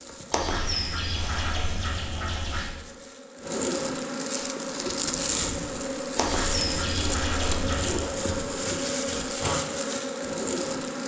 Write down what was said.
(no speech)